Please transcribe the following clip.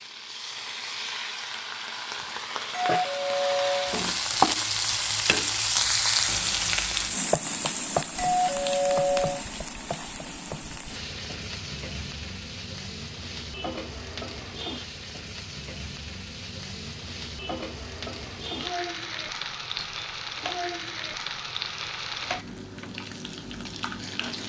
(no speech)